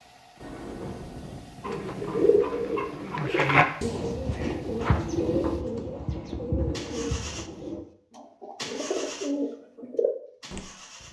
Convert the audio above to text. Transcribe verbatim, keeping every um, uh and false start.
(no speech)